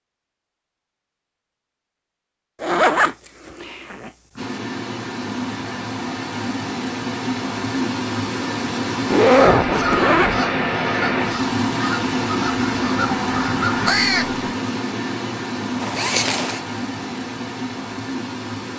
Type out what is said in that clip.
(no speech)